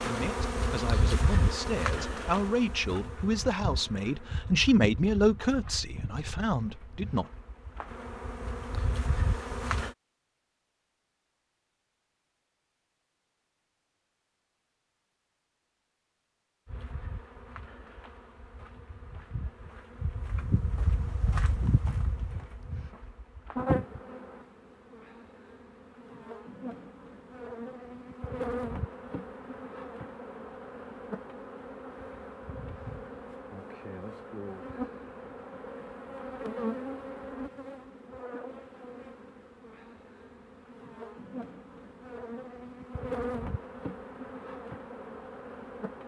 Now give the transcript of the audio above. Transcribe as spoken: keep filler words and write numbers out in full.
from it as I was upon the stairs our Rachel, who is the housemaid, and she made me a low curtsy, and I found did not